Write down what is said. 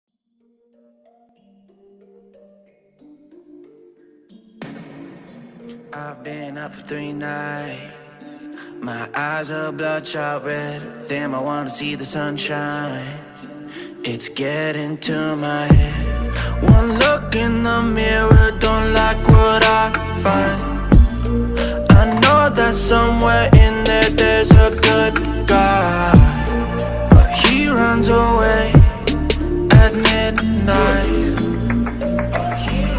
I've been up for 3 nights. My eyes are bloodshot red. Damn, I wanna see the sunshine. It's getting to my head. One look in the mirror, don't like what I find. I know that somewhere in there there's a good guy, but he runs away at midnight.